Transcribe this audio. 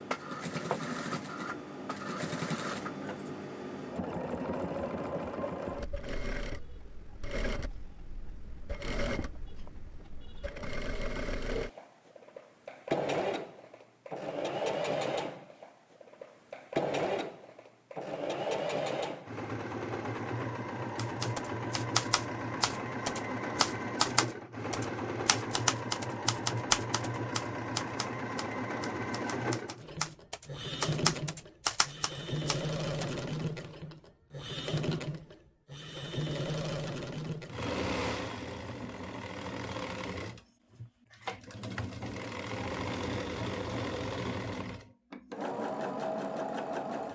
(no speech)